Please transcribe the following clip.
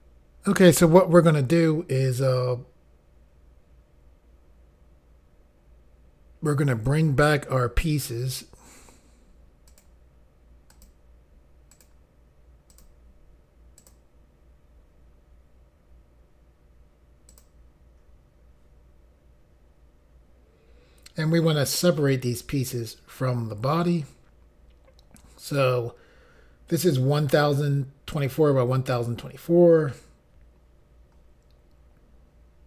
Okay, so what we're going to do is we're going to bring back our pieces. And we want to separate these pieces from the body. So this is 1024 by 1024.